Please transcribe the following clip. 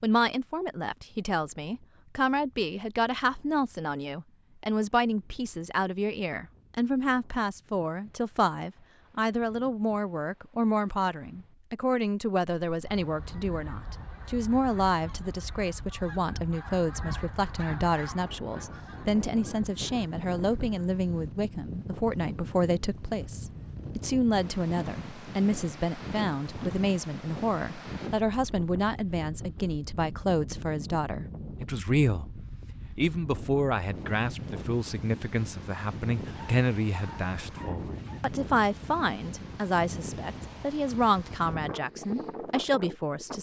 When my informant left, he tells me, Comrade B had got a half Nelson on you, and was biting pieces out of your ear. And from 4:30 till 5, either a little more work or more pottering, according to whether there was any work to do or not. She was more alive to the disgrace which her want of new clothes must reflect on her daughter's nuptials, than to any sense of shame at her eloping and living with Wickham a fortnight before they took place. It soon led to another, and Mrs. Bennet found, with amazement and horror, that her husband would not advance a guinea to buy clothes for his daughter. It was real. Even before I had grasped the full significance of the happening, Kennedy had dashed forward. But if I find, as I suspect, that he has wronged Comrade Jackson, I shall be forced to